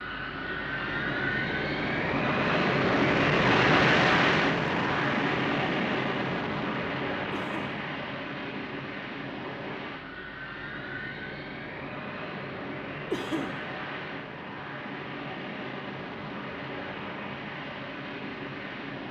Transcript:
(no speech)